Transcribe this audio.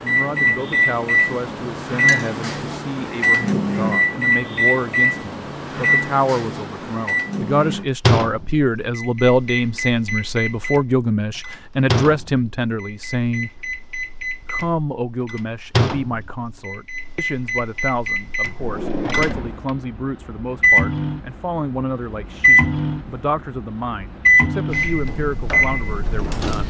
Nimrod then built a tower so as to ascend to heaven to see Abraham's God, and to make war against him. But the tower was overthrown. The goddess Ishtar appeared as La Belle Dame Sans Mercé before Gilgamesh, and addressed him tenderly, saying, "Come, O Gilgamesh, and be my consort." Magicians by the thousand, of course, frightfully clumsy brutes for the most part, and following one another like sheep, but doctors of the mind. Except a few empirical flounderers there was none.